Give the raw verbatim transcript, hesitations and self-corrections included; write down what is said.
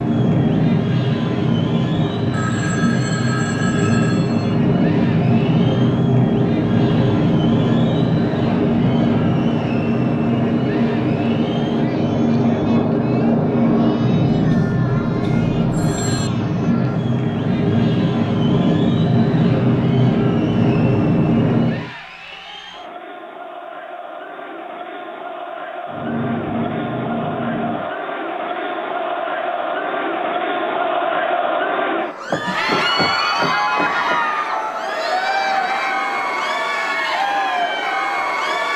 (no speech)